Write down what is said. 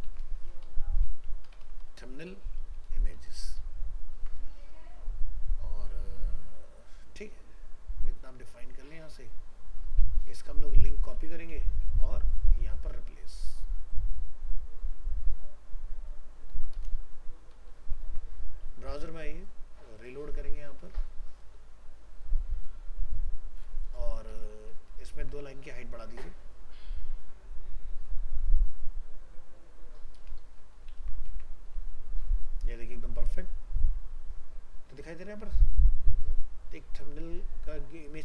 Thumbnail images, और ठीक है, इतना हम डिफाइन कर लें यहाँ से। इसका हम लोग लिंक कॉपी करेंगे और यहाँ पर रिप्लेस, ब्राउज़र में आइए, रीलोड करेंगे यहाँ पर, और इसमें 2 लाइन की हाइट बढ़ा दीजिए। ये देखिए एकदम परफेक्ट तो दिखाई दे रहा है। यहाँ पर एक थंबनेल का इमेज